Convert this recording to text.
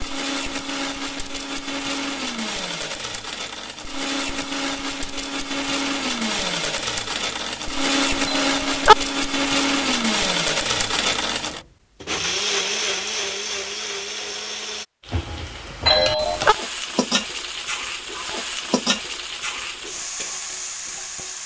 (no speech)